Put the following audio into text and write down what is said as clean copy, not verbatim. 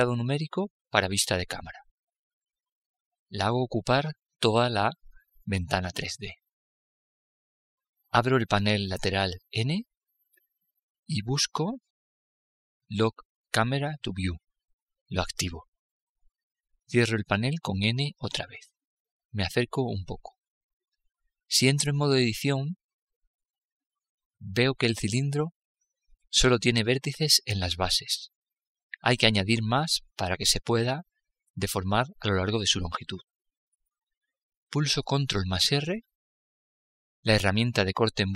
numérico para vista de cámara. La hago ocupar toda la ventana 3D. Abro el panel lateral N y busco Lock Camera to View. Lo activo. Cierro el panel con N otra vez. Me acerco un poco. Si entro en modo edición, veo que el cilindro solo tiene vértices en las bases. Hay que añadir más para que se pueda deformar a lo largo de su longitud. Pulso Control+R, la herramienta de corte en